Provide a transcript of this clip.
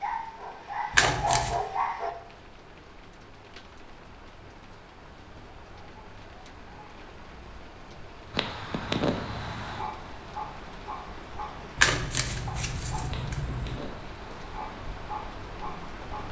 (no speech)